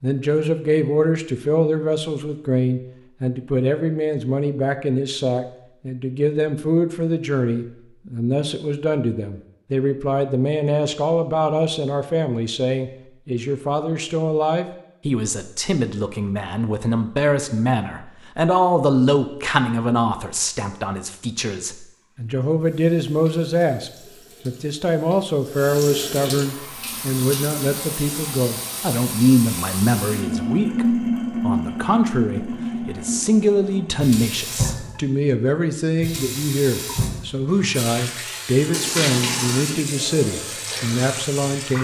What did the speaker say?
Then Joseph gave orders to fill their vessels with grain, and to put every man's money back in his sack, and to give them food for the journey, and thus it was done to them. They replied, "The man asked all about us and our family, saying, 'Is your father still alive?' He was a timid-looking man with an embarrassed manner, and all the low cunning of an author stamped on his features." And Jehovah did as Moses asked. But this time also Pharaoh was stubborn and would not let the people go. I don't mean that my memory is weak. On the contrary, it is singularly tenacious. To me of everything that you hear. So Hushai, David's friend, went into the city, and Absalom came